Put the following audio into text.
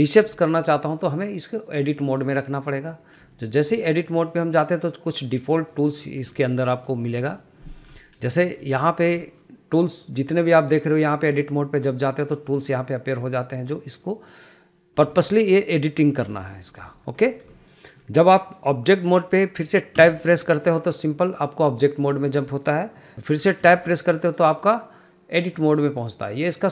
रीशेप्स करना चाहता हूँ तो हमें इसको एडिट मोड में रखना पड़ेगा। तो जैसे ही एडिट मोड पे हम जाते हैं तो कुछ डिफ़ॉल्ट टूल्स इसके अंदर आपको मिलेगा। जैसे यहाँ पे टूल्स जितने भी आप देख रहे हो, यहाँ पे एडिट मोड पे जब जाते हैं तो टूल्स यहाँ पे अपेयर हो जाते हैं, जो इसको पर्पसली ये एडिटिंग करना है इसका। ओके, जब आप ऑब्जेक्ट मोड पे फिर से टैब प्रेस करते हो तो सिंपल आपको ऑब्जेक्ट मोड में जंप होता है, फिर से टैब प्रेस करते हो तो आपका एडिट मोड में पहुंचता है। ये इसका